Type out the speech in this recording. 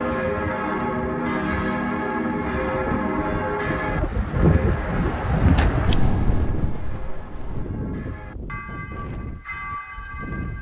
(no speech)